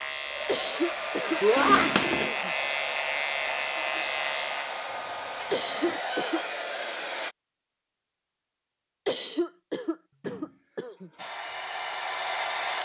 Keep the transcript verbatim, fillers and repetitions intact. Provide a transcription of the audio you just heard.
(no speech)